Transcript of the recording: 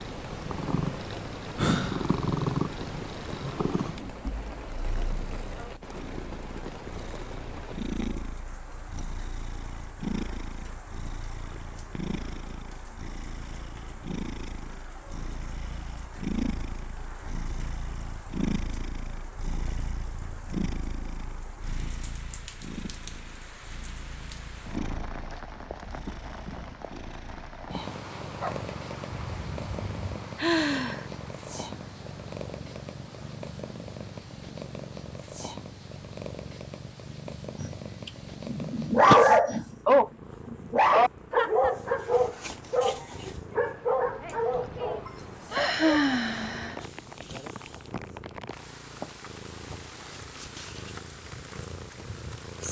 Oh,